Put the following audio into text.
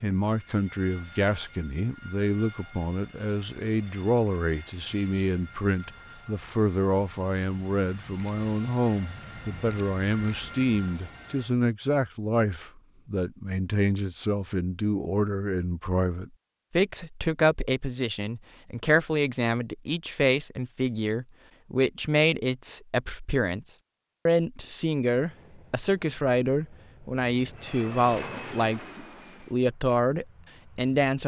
In my country of Gascony, they look upon it as a drollery to see me in print. The further off I am read from my own home, the better I am esteemed. 'Tis an exact life that maintains itself in due order in private. Fix took up a position and carefully examined each face and figure which made its appearance. Brent Singer, a circus rider, when I used to vault like leotard and dance